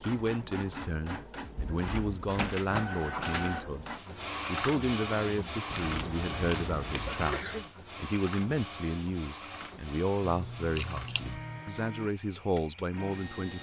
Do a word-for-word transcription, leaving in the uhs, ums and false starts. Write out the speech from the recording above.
He went in his turn, and when he was gone the landlord came in to us. We told him the various histories we had heard about his trout, and he was immensely amused, and we all laughed very heartily. Exaggerate his hauls by more than twenty